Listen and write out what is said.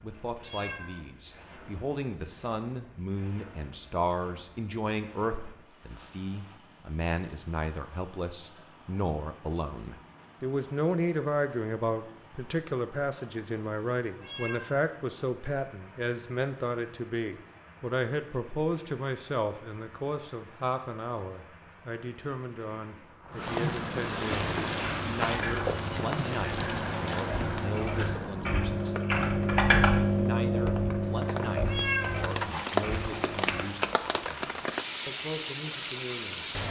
with books like these, beholding the sun, moon, and stars, enjoying earth and sea, a man is neither helpless nor alone. There was no need of arguing about particular passages in my writings, when the fact was so patent as men thought it to be. What I had proposed to myself in the course of half an hour, I determined on at the end of 10 days. Neither one night nor ill-disciplined uses. Neither one night nor ill-disciplined uses. So close to music communion.